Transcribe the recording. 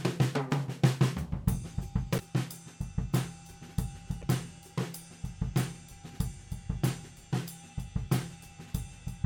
(no speech)